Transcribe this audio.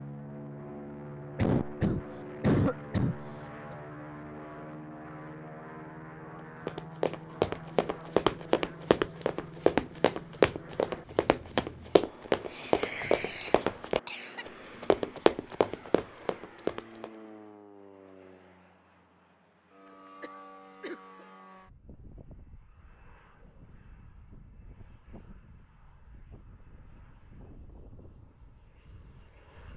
(no speech)